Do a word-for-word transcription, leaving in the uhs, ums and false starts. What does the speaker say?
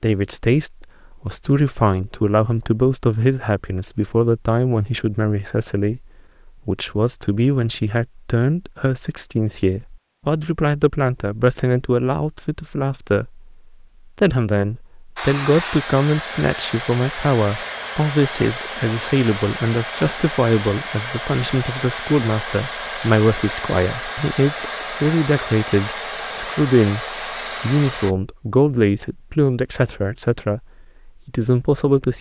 David's taste was too refined to allow him to boast of his happiness before the time when he should marry Cecily, which was to be when she had turned her sixteenth year. "What?" replied the planter, bursting into a loud fit of laughter. "Tell him then. Tell God to come and snatch you from my power. All this is as assailable and as justifiable as the punishment of the schoolmaster, my worthy squire. He is fully decorated, screwed in, uniformed, gold-laced, plumed, et cetera, et cetera. It is impossible to see